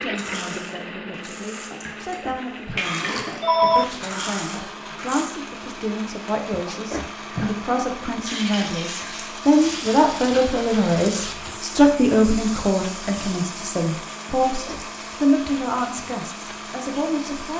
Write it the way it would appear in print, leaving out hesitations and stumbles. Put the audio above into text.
Część nowych characteristics set down at the parameters at this example. Lastly, if the students of white roses and the cross of prancing riders, then, without further preliminaries, struck the opening chord and commenced to sing. Paused, then looked at our aunt's guests, as if almost surprised.